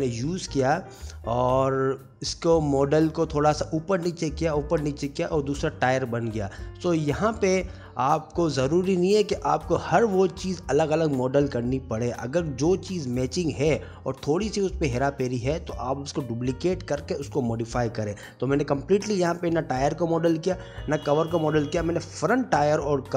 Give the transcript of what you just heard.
Use किया और इसको मॉडल को थोड़ा सा ऊपर नीचे किया और दूसरा टायर बन गया। सो यहाँ पे आपको ज़रूरी नहीं है कि आपको हर वो चीज़ अलग अलग मॉडल करनी पड़े। अगर जो चीज़ मैचिंग है और थोड़ी सी उस पर हेरा फेरी है तो आप उसको डुप्लीकेट करके उसको मॉडिफाई करें। तो मैंने कम्प्लीटली यहाँ पे ना टायर को मॉडल किया ना कवर को मॉडल किया, मैंने फ्रंट टायर और